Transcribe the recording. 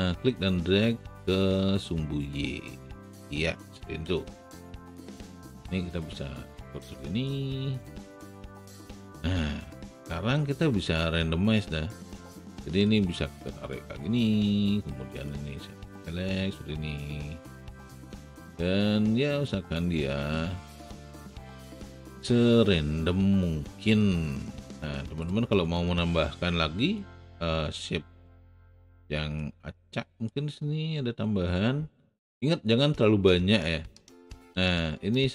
klik dan drag ke sumbu Y. Ya, seperti itu. Ini kita bisa seperti ini. Nah, sekarang kita bisa randomize dah. Jadi ini bisa kita tarik kayak gini, kemudian ini select seperti ini. Dan ya usahakan dia serandom mungkin. Nah, teman-teman kalau mau menambahkan lagi shape yang acak, mungkin di sini ada tambahan. Ingat jangan terlalu banyak ya. Nah, ini